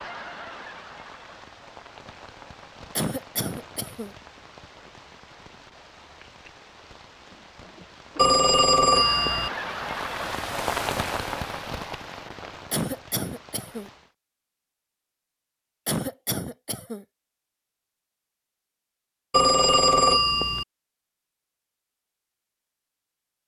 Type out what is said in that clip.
(no speech)